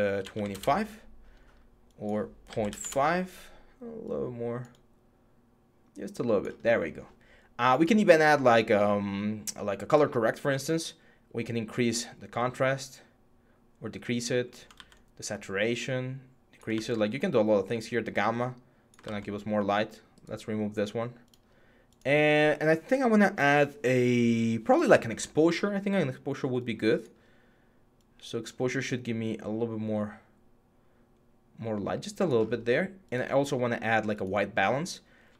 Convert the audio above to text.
25 or 0.5, a little more, just a little bit. There we go. We can even add like a color correct, for instance. We can increase the contrast or decrease it, the saturation, decrease it. Like you can do a lot of things here. The gamma gonna give us more light. Let's remove this one. And I think I want to add probably like an exposure. I think an exposure would be good. So exposure should give me a little bit more light, just a little bit there. And I also want to add like a white balance.